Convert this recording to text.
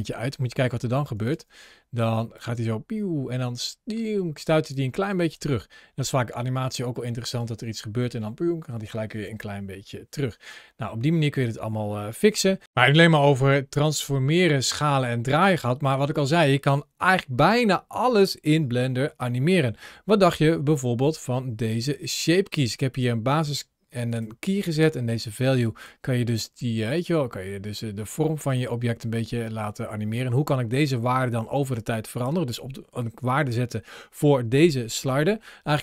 uit. Moet je kijken wat er dan gebeurt. Dan gaat hij zo pieuw en dan stuit hij een klein beetje terug. Dat is vaak animatie ook wel interessant dat er iets gebeurt en dan gaat hij gelijk weer een klein beetje terug. Nou, op die manier kun je het allemaal fixen. Maar niet alleen maar over transformeren, schalen en draaien gehad. Maar wat ik al zei, je kan eigenlijk bijna alles in Blender animeren. Wat dacht je bijvoorbeeld van deze shape keys? Ik heb hier een basis en een key gezet en deze value kan je dus de vorm van je object een beetje laten animeren. Hoe kan ik deze waarde dan over de tijd veranderen? Dus op een waarde zetten voor deze slider. Eigenlijk